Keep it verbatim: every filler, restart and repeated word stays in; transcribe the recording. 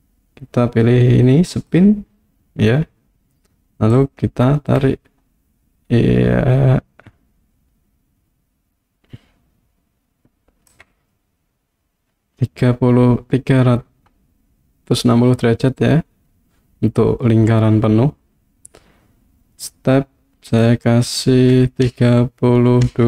Kita pilih ini spin ya, lalu kita tarik ya. tiga puluh tiga ratus enam puluh derajat ya untuk lingkaran penuh. Step saya kasih tiga puluh dua.